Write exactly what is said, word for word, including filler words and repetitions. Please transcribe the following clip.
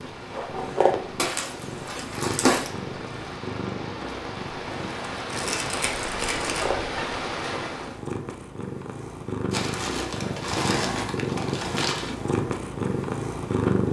(no speech)